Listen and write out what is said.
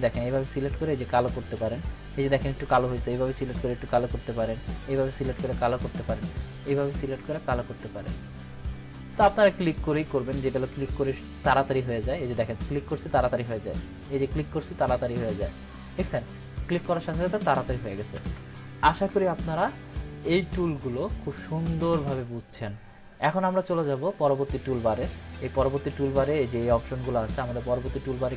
দেখেন এইভাবে সিলেক্ট করে এই যে কালো করতে পারেন, এই যে দেখেন একটু কালো হয়েছে, এইভাবে সিলেক্ট করে একটু কালো করতে পারেন, এইভাবে সিলেক্ট করে কালো করতে পারেন, এইভাবে সিলেক্ট করে কালো করতে পারেন। তো আপনারা ক্লিক করেই করবেন, যেগুলো ক্লিক করে তাড়াতাড়ি হয়ে যায়। এই যে দেখেন ক্লিক করছি তাড়াতাড়ি হয়ে যায়, এই যে ক্লিক করছি তাড়াতাড়ি হয়ে যায়, দেখছেন ক্লিক করার সাথে সাথে তাড়াতাড়ি হয়ে গেছে। আশা করি আপনারা এই টুলগুলো খুব সুন্দরভাবে বুঝছেন। এখন আমরা চলে যাব পরবর্তী টুলবারে। এই পরবর্তী টুলবারে এই যে এই অপশনগুলো আছে, আমাদের পরবর্তী টুলবারে